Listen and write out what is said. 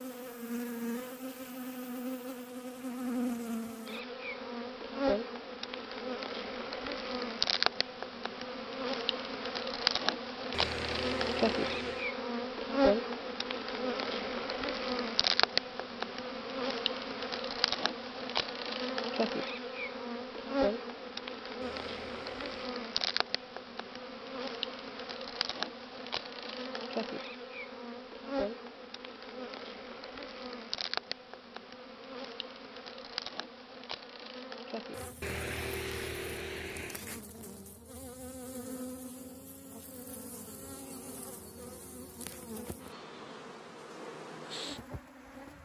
(no speech)